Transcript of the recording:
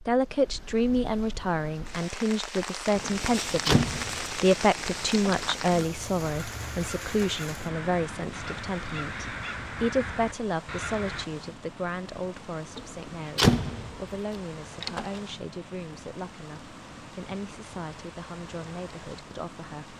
Delicate, dreamy and retiring, and tinged with a certain pensiveness, the effect of too much early sorrow and seclusion upon a very sensitive temperament. Edith better loved the solitude of the grand old forest of St. Mary, or the loneliness of her own shaded rooms at Luckenough, than any society the humdrum neighbourhood could offer her.